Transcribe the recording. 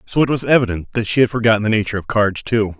so it was evident that she had forgotten the nature of cards too.